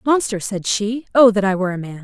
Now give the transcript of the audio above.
"Monster," said she, "oh, that I were a man!"